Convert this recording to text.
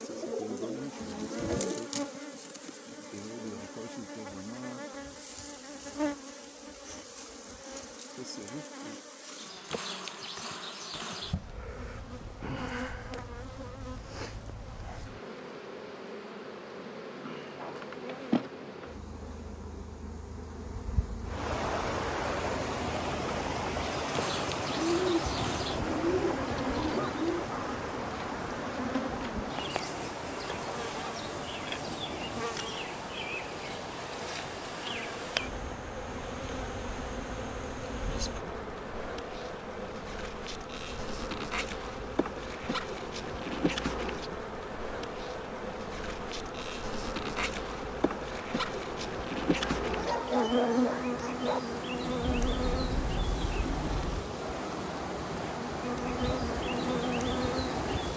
(no speech)